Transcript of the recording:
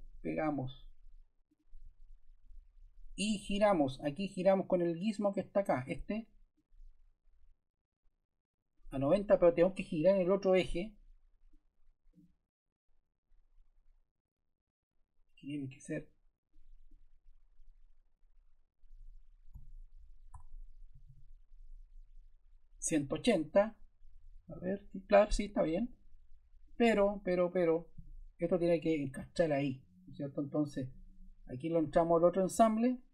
pegamos y giramos. Aquí giramos con el gizmo que está acá, a 90, pero tenemos que girar en el otro eje. Tiene que ser $180. A ver, claro, sí, está bien. Pero esto tiene que encajar ahí, ¿cierto? Entonces aquí lo entramos al otro ensamble,